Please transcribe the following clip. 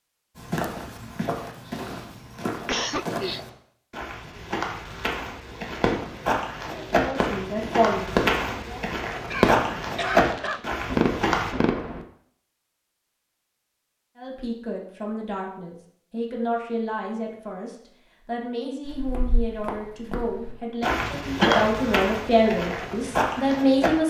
Help he could from the darkness. He could not realize at first that Maisie, whom he had ordered to go, had left him without a word of farewell. That Maisie was